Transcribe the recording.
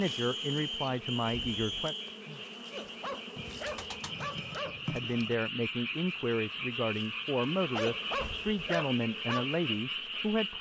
manager, in reply to my eager question, had been there making inquiries regarding 4 motorists, 3 gentlemen and a lady, who had